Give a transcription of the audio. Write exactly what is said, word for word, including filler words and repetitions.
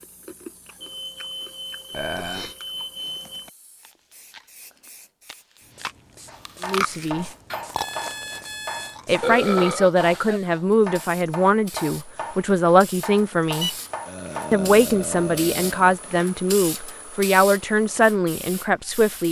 Uh. Lucivy. It frightened me so that I couldn't have moved if I had wanted to, which was a lucky thing for me. I have wakened somebody and caused them to move, for Yowler turned suddenly and crept swiftly